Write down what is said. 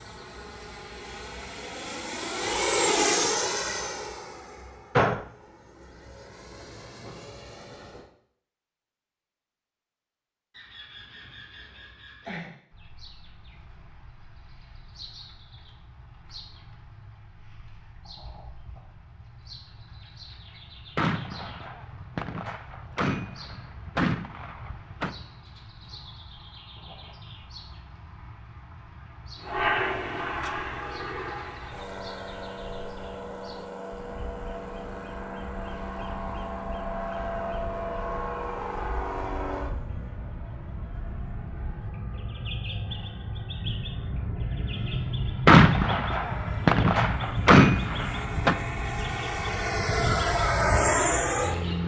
(no speech)